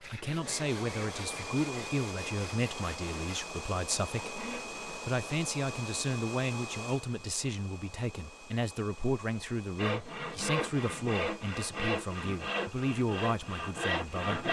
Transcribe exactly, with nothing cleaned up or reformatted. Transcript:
"I cannot say whether it is for good or ill that you have met, my dear liege," replied Suffolk, "but I fancy I can discern the way in which your ultimate decision will be taken." And as the report rang through the room, he sank through the floor and disappeared from view. "I believe you are right, my good friend and brother.